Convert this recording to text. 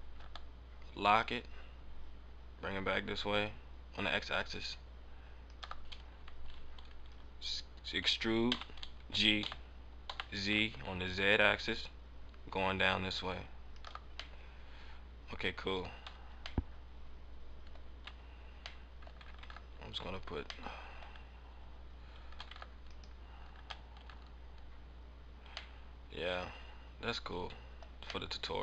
lock it, bring it back this way on the x-axis, extrude G, Z on the z-axis, going down this way. Okay, cool. I'm just gonna put yeah, that's cool for the tutorial.